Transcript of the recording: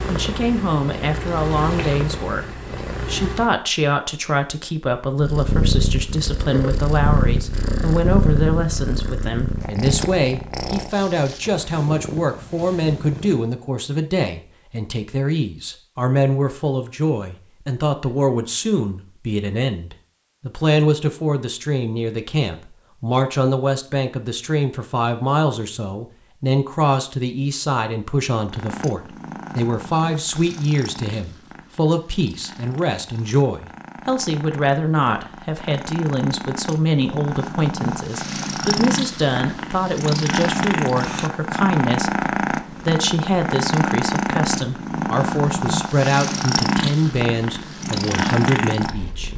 When she came home after a long day's work, she thought she ought to try to keep up a little of her sister's discipline with the Lowries, and went over their lessons with them. In this way he found out just how much work 4 men could do in the course of a day, and take their ease. Our men were full of joy, and thought the war would soon be at an end. The plan was to ford the stream near the camp, march on the west bank of the stream for 5 miles or so, then cross to the east side and push on to the fort. They were 5 sweet years to him, full of peace and rest and joy. Elsie would rather not have had dealings with so many old acquaintances, but Mrs. Dunn thought it was a just reward for her kindness that she had this increase of custom. Our force was spread out into 10 bands of 100 men each.